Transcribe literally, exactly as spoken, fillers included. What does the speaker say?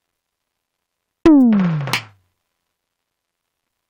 (no speech)